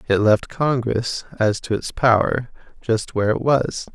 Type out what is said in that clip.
It left Congress, as to its power, just where it was.